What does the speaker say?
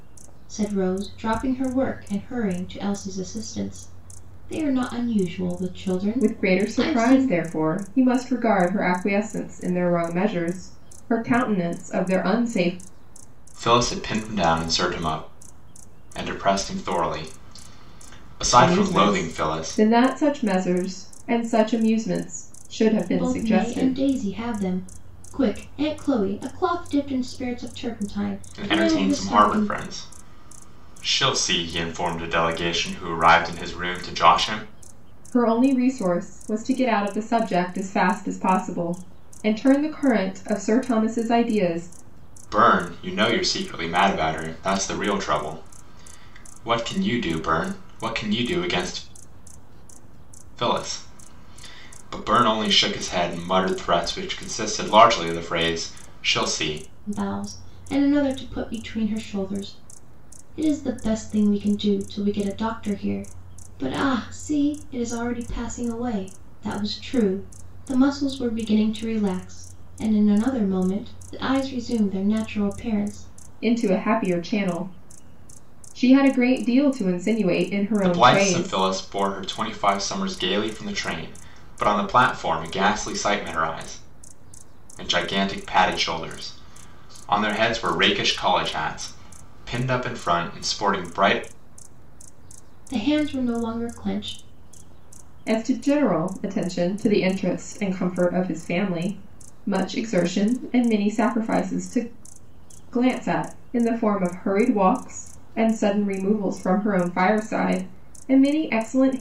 said Rose, dropping her work and hurrying to Elsie's assistance. "They are not unusual with children." With greater surprise, therefore, he must regard her acquiescence in their wrong measures, her countenance of their unsafe. Phyllis had pinned him down and served him up, and depressed him thoroughly. Aside from loathing Phyllis, then that such measures and such amusements should have been suggested. Both May and Daisy have them. Quick, Aunt Chloe, a cloth dipped in spirits of turpentine. And entertain some Harvard friends. "She'll see," he informed a delegation who arrived in his room to josh him. Her only resource was to get out of the subject as fast as possible, and turn the current of Sir Thomas's ideas. "Byrne, you know you're secretly mad about her. That's the real trouble. What can you do, Byrne? What can you do against Phyllis?" But Byrne only shook his head and muttered threats which consisted largely of the phrase, "She'll see," bows, and another to put between her shoulders. "It is the best thing we can do till we get a doctor here. But see, it is already passing away." That was true. The muscles were beginning to relax, and in another moment the eyes resumed their natural appearance. Into a happier channel. She had a great deal to insinuate in her own praise. The Blythes of Phyllis bore her 25 summers gaily from the train, but on the platform a ghastly sight met her eyes, and gigantic padded shoulders. On their heads were rakish college hats, pinned up in front and sporting bright. The hands were no longer clenched. As to general attention to the interests and comfort of his family, much exertion and many sacrifices to glance at, in the form of hurried walks and sudden removals from her own fireside, and many excellent